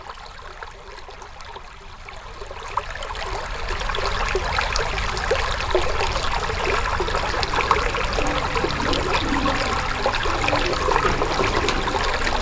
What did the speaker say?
(no speech)